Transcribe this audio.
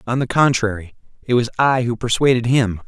On the contrary, it was I who persuaded him.